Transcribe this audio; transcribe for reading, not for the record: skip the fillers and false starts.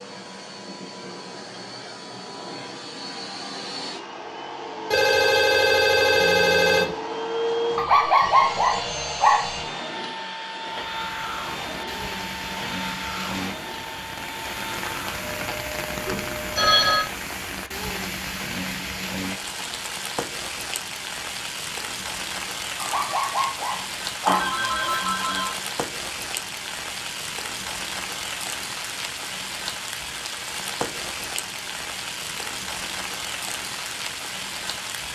(no speech)